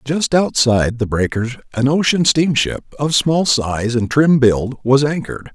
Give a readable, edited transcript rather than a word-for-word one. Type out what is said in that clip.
Just outside the breakers, an ocean steamship of small size and trim build was anchored.